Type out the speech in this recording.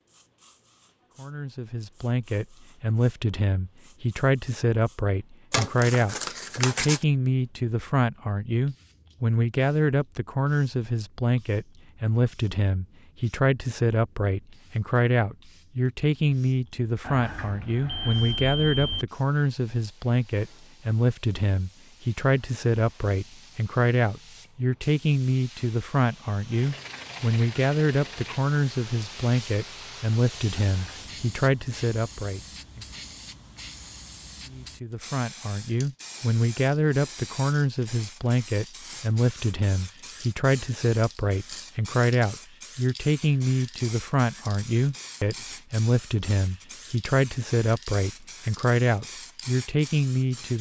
Corners of his blanket and lifted him. He tried to sit upright and cried out, "You're taking me to the front, aren't you?" When we gathered up the corners of his blanket and lifted him, he tried to sit upright and cried out, "You're taking me to the front, aren't you?" When we gathered up the corners of his blanket and lifted him, he tried to sit upright and cried out, "You're taking me to the front, aren't you?" When we gathered up the corners of his blanket and lifted him, he tried to sit upright. "Me to the front, aren't you?" When we gathered up the corners of his blanket and lifted him, he tried to sit upright and cried out, "You're taking me to the front, aren't you?" And lifted him, he tried to sit upright and cried out, "You're taking me to